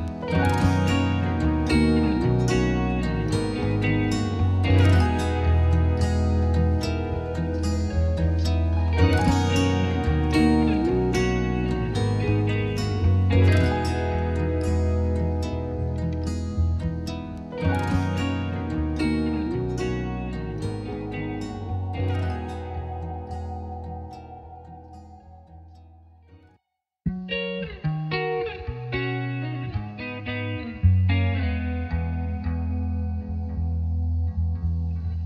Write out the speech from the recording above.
(no speech)